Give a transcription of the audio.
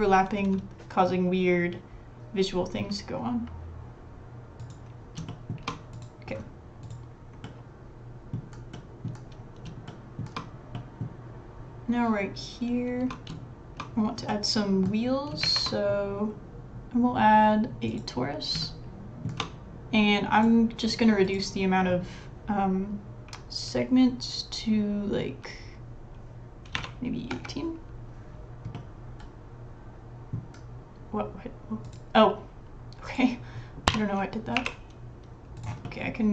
overlapping, causing weird visual things to go on. Okay. Now right here, I want to add some wheels, so we'll add a torus. And I'm just going to reduce the amount of segments to like maybe 18. What? Oh, okay. I don't know why I did that. Okay, I can